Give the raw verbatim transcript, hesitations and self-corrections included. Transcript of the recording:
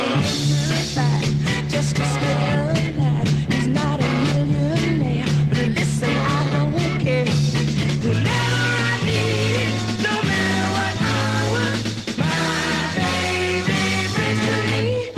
(no speech)